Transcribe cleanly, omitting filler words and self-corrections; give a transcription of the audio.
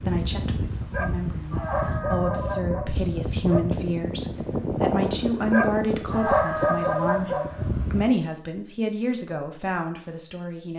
Then I checked myself, remembering, oh absurd, piteous human fears, that my too unguarded closeness might alarm him. Many husbands he had years ago found for the story he